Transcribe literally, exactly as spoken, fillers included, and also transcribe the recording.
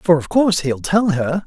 For of course he'll tell her.